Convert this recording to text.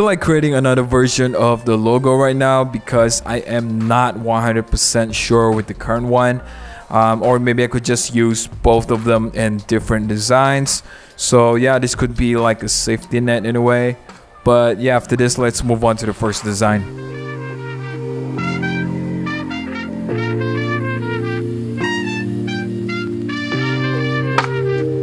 like creating another version of the logo right now because I am not 100% sure with the current one. Or maybe I could just use both of them in different designs. So yeah, this could be like a safety net in a way. But yeah, after this, let's move on to the first design.